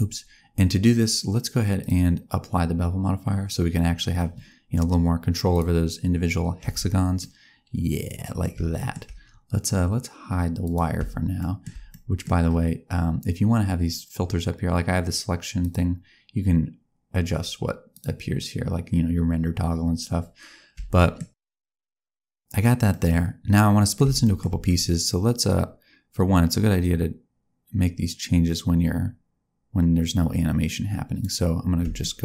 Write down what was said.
Oops. And to do this, let's go ahead and apply the bevel modifier so we can actually have, a little more control over those individual hexagons. Yeah, like that. Let's hide the wire for now, which, by the way, if you want to have these filters up here, like I have the selection thing, you can adjust what appears here, like, your render toggle and stuff. But I got that there. Now I want to split this into a couple pieces. So let's, for one, it's a good idea to make these changes when there's no animation happening. So I'm going to just